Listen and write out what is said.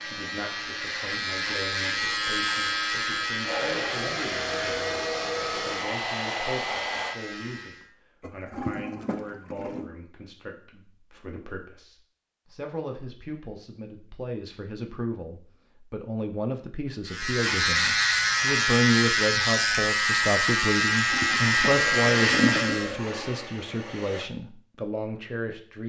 With much disappointment blowing into the patient's sitting quietly everywhere in the room, from waiting in pulpit to full music on a pine-board ballroom constructed for the purpose. Several of his pupils submitted plays for his approval, but only one of the pieces appealed to him. He would burn you with red-hot coals to stop your bleeding, and thrust wires into you to assist your circulation. The long-cherished dream